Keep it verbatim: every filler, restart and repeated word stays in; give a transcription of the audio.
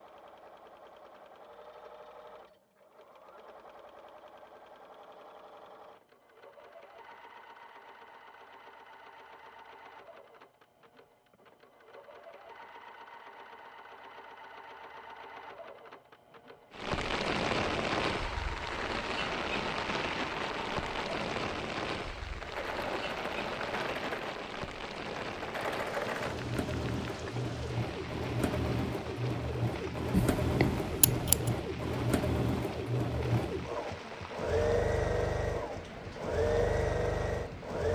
(no speech)